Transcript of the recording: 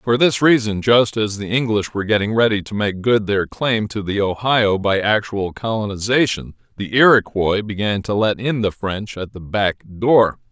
For this reason, just as the English were getting ready to make good their claim to the Ohio by actual colonization, the Iroquois began to let in the French at the back door.